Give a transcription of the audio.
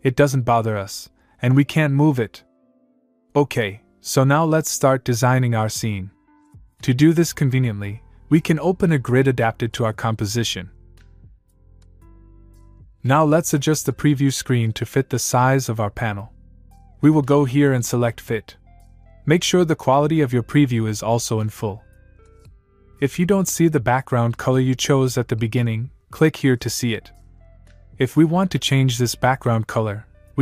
It doesn't bother us, and we can't move it. Okay, so now let's start designing our scene. To do this conveniently, we can open a grid adapted to our composition. Now let's adjust the preview screen to fit the size of our panel. We will go here and select Fit. Make sure the quality of your preview is also in full. If you don't see the background color you chose at the beginning, click here to see it. If we want to change this background color,